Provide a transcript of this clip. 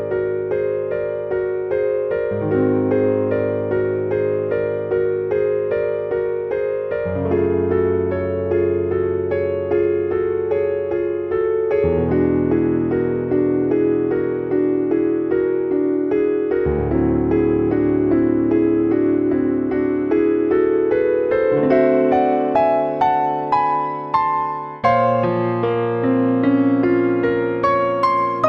(no speech)